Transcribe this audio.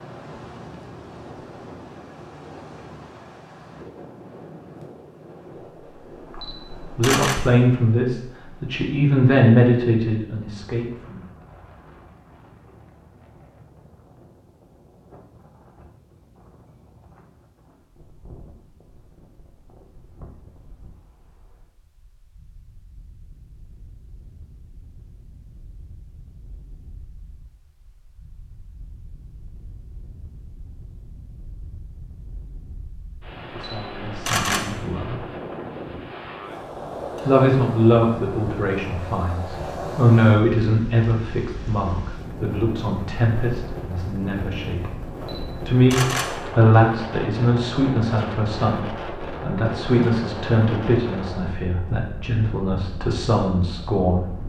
Was it not plain from this that she even then meditated an escape from it? Love is not love that alteration finds. Oh no, it is an ever-fixed monk that looks on tempest and is never shaken. To me, alas, there is no sweetness out of her sun, and that sweetness has turned to bitterness, I fear, that gentleness to sullen scorn.